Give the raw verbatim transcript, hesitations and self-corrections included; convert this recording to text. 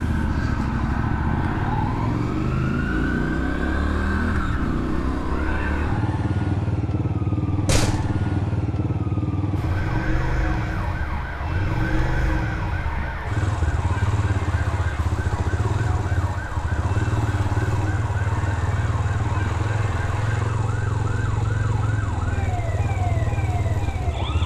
(no speech)